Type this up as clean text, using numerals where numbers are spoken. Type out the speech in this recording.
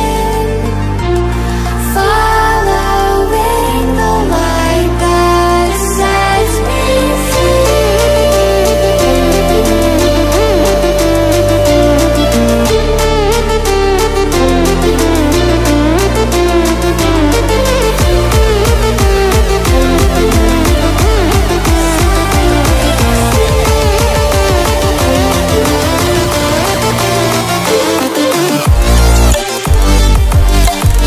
(no speech)